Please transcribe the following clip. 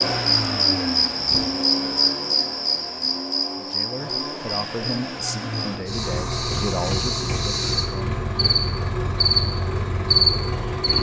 jailer had offered him a seat from day to day, but he had always refused it.